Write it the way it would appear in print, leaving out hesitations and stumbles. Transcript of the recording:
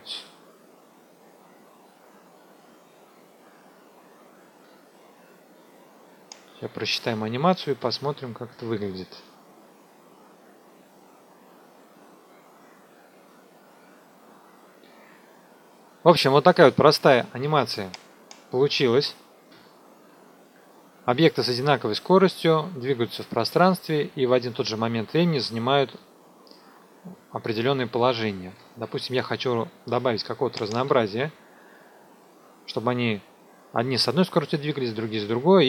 Сейчас просчитаем анимацию и посмотрим, как это выглядит. В общем, вот такая вот простая анимация получилась. Объекты с одинаковой скоростью двигаются в пространстве и в один и тот же момент времени занимают определенные положения. Допустим, я хочу добавить какого-то разнообразия, чтобы они одни с одной скоростью двигались, другие с другой.